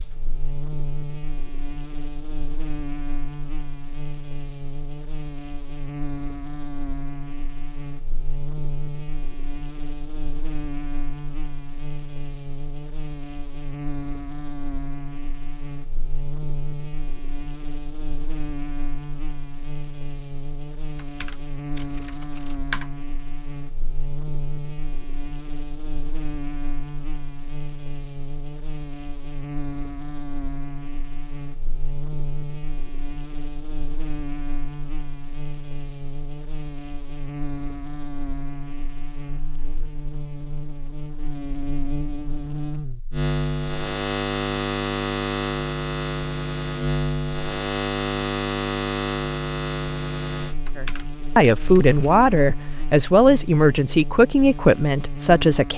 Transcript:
Of food and water, as well as emergency cooking equipment such as a